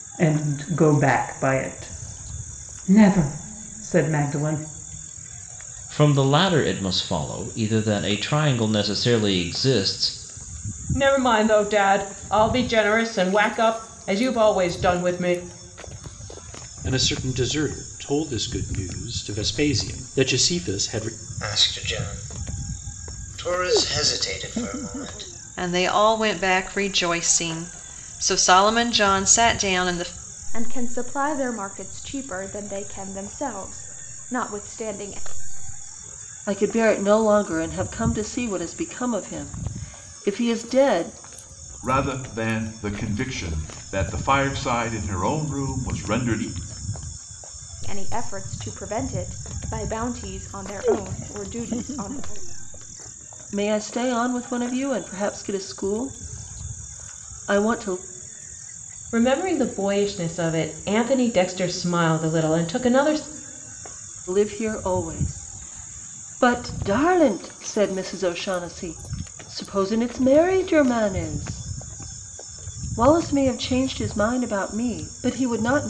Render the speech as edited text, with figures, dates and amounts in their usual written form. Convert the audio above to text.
and go back by it. Never, said Magdalene. From the latter it must follow either that a triangle necessarily exists. Never mind though, Dad. I'll be generous and whack up as you've always done with me. And a certain deserter told this good news to Vespasian, that Josephus had... Master John. Torres hesitated for a moment. And they all went back rejoicing. So Solomon John sat down and can supply their markets cheaper than they can themselves, notwithstanding. I could bear it no longer and have come to see what has become of him. If he is dead... Rather than the conviction that the fireside in her own room was rendered any efforts to prevent it by bounties on their own or duties on their own. May I stay on with one of you and perhaps get a school? I want to... Remembering the boyishness of it, Anthony Dexter smiled a little and took another... Live here always. But, darling, said Mrs. O'Shaughnessy, supposing it's married your man is. Wallace may have changed his mind about me, but he would not...